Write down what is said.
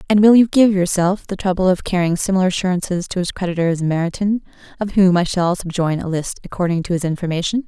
And will you give yourself the trouble of carrying similar assurances to his creditors in Meryton, of whom I shall subjoin a list according to his information?